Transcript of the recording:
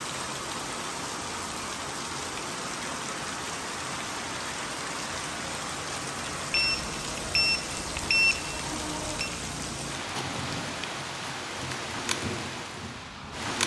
(no speech)